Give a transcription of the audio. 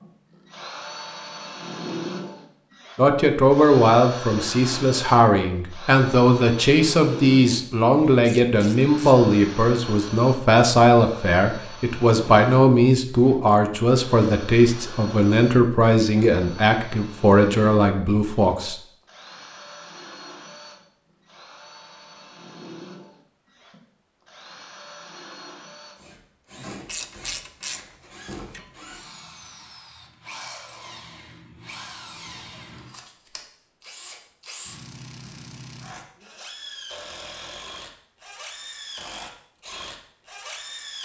not yet overwhelmed from ceaseless harrying, and though the chase of these long-legged and nimble leapers was no facile affair, it was by no means too arduous for the tastes of an enterprising and active forager like Blue Fox.